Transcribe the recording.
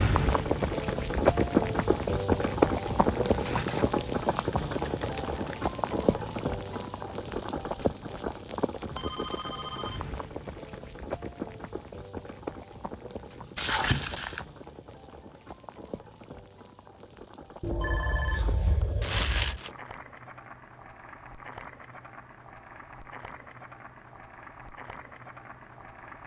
(no speech)